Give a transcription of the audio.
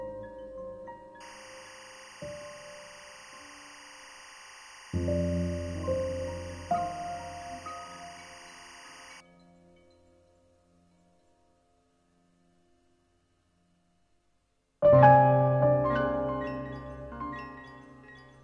(no speech)